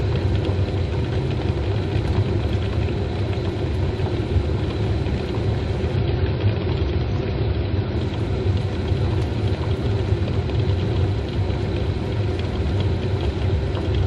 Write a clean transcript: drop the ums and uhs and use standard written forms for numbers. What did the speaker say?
(no speech)